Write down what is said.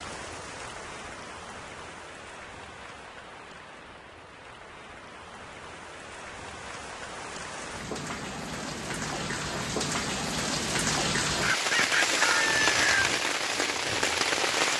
(no speech)